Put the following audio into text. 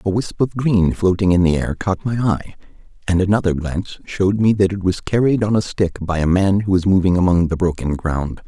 A wisp of green floating in the air caught my eye, and another glance showed me that it was carried on a stick by a man who was moving among the broken ground.